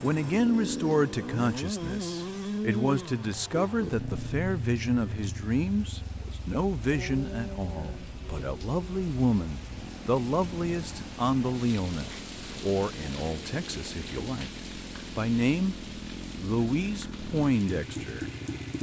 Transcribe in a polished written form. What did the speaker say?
When again restored to consciousness, it was to discover that the fair vision of his dreams was no vision at all, but a lovely woman, the loveliest on the Leona, or in all Texas if you like, by name Louise Poindexter.